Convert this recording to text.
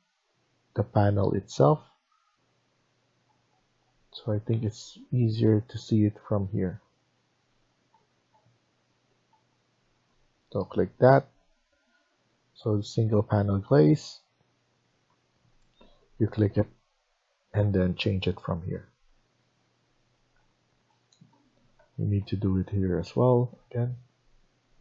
the panel itself. So I think it's easier to see it from here. So click that. So the single panel glaze, you click it and then change it from here. You need to do it here as well again.